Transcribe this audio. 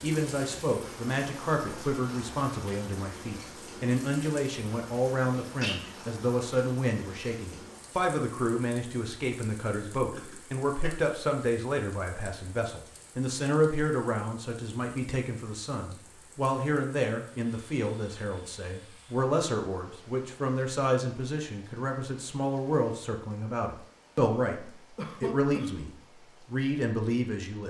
Even as I spoke, the magic carpet quivered responsively under my feet, and an undulation went all round the frame, as though a sudden wind were shaking it. 5 of the crew managed to escape in the cutter's boat, and were picked up some days later by a passing vessel. In the center appeared a round such as might be taken for the sun, while here and there, in the field, as heralds say, were lesser orbs, which from their size and position could represent smaller worlds circling about it. Bill, right. It relieves me. Read and believe as you live.